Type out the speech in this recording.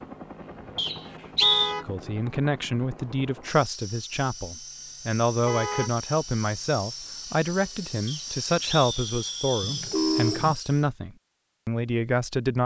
difficulty in connection with the deed of trust of his chapel, and although I could not help him myself, I directed him to such help as was thorough and cost him nothing. Lady Augusta did not